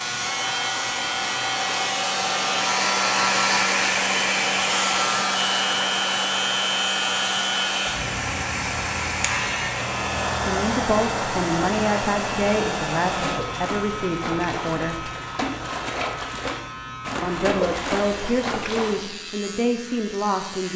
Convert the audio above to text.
The main default on the money I've had today is the last I ever received from that quarter. On Double 12 pierced the blue, and the day seemed lost in